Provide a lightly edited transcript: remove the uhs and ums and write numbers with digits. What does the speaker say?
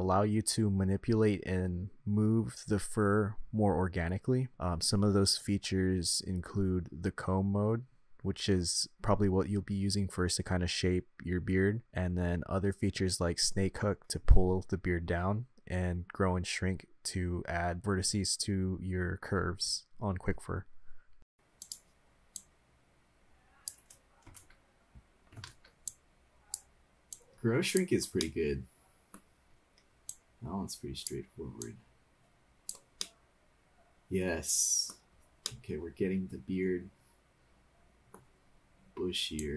allow you to manipulate and move the fur more organically. Some of those features include the comb mode, which is probably what you'll be using first to kind of shape your beard, and then other features like snake hook to pull the beard down, and grow and shrink to add vertices to your curves on Quick Fur. Grow shrink is pretty good. That one's pretty straightforward. Yes. Okay, we're getting the beard bushier.